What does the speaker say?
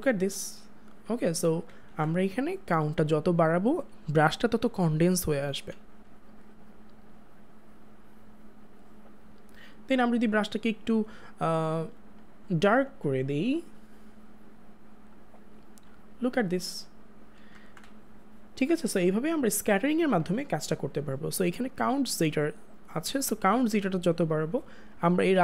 Look at this. Okay, so আমরা এখানে কাউন্টটা যত বাড়াবো ব্রাশটা তত কনডেন্স হয়ে আসবে। দেন আমরা যদি ব্রাশটাকে একটু ডার্ক করে দেই, লুক অ্যাট দিস। ঠিক আছে, সো এইভাবে আমরা স্ক্যাটারিংয়ের মাধ্যমে কাজটা করতে পারবো। সো এখানে কাউন্ট যেটা আছে, সো কাউন্ট যেটা যত বাড়াবো আমরা এর